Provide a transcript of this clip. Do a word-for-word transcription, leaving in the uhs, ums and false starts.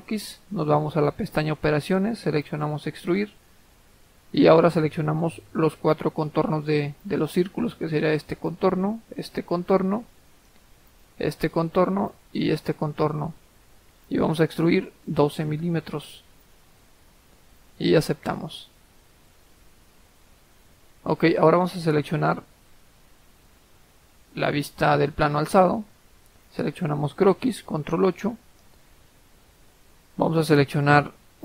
nos vamos a la pestaña operaciones, seleccionamos extruir y ahora seleccionamos los cuatro contornos de, de los círculos, que sería este contorno, este contorno, este contorno y este contorno, y vamos a extruir doce milímetros y aceptamos. Ok, ahora vamos a seleccionar la vista del plano alzado, seleccionamos croquis, control ocho, vamos a seleccionar